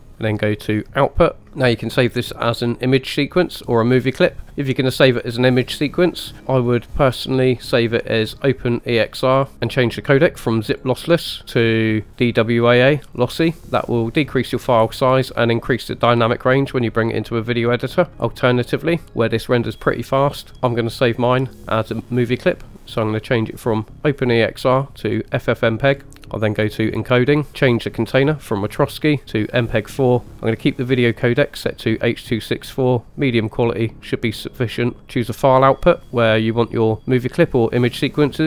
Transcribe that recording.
Then go to output. Now you can save this as an image sequence or a movie clip. If you're going to save it as an image sequence, I would personally save it as OpenEXR and change the codec from zip lossless to DWAA lossy. That will decrease your file size and increase the dynamic range when you bring it into a video editor. Alternatively, where this renders pretty fast, I'm going to save mine as a movie clip. So I'm going to change it from OpenEXR to FFmpeg. I'll then go to encoding, change the container from Matroski to MPEG-4. I'm going to keep the video codec set to H.264, medium quality should be sufficient. Choose a file output where you want your movie clip or image sequences.